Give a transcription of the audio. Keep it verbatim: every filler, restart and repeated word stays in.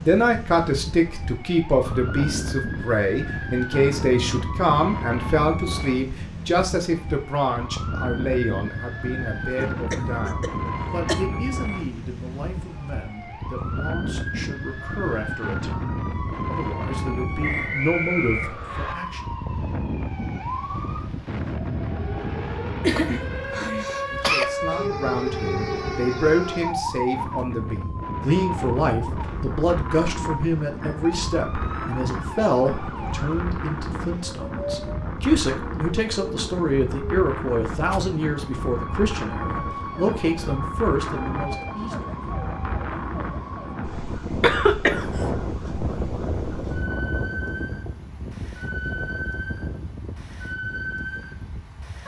Then I cut a stick to keep off the beasts of prey in case they should come, and fell to sleep just as if the branch I lay on had been a bed of down. But it is a need in the life of men that wants should recur after a time. Otherwise there would be no motive for action. They slung round him, they brought him safe on the beam. Fleeing for life, the blood gushed from him at every step, and as it fell, it turned into flintstones. Cusick, who takes up the story of the Iroquois a thousand years before the Christian era, locates them first in the most easy.